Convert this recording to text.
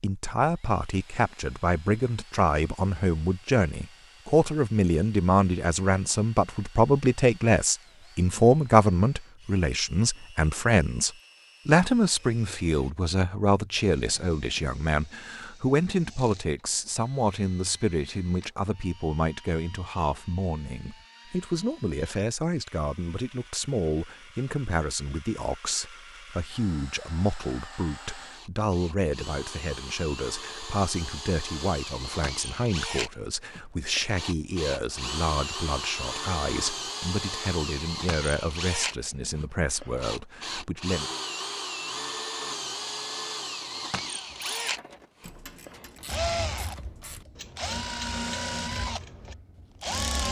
Entire party captured by brigand tribe on homeward journey. 250,000 demanded as ransom, but would probably take less. Inform government, relations, and friends. Latimer Springfield was a rather cheerless, oldish young man who went into politics somewhat in the spirit in which other people might go into half-mourning. It was normally a fair-sized garden, but it looked small in comparison with the ox, a huge, mottled brute, dull red about the head and shoulders, passing to dirty white on the flanks and hindquarters, with shaggy ears and large bloodshot eyes, but it heralded an era of restlessness in the press world, which lent...